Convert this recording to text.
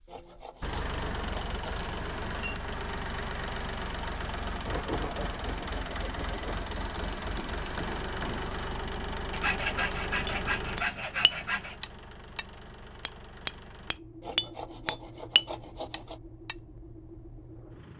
(no speech)